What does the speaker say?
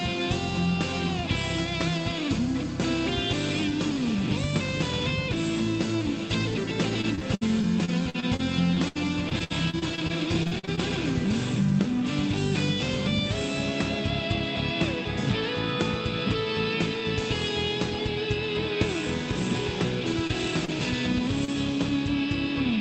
(no speech)